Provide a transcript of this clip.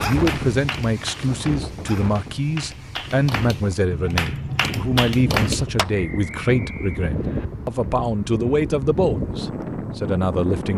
you will present my excuses to the Marquise and Mademoiselle Renee, whom I leave on such a day with great regret. "Of a pound to the weight of the bones," said another, lifting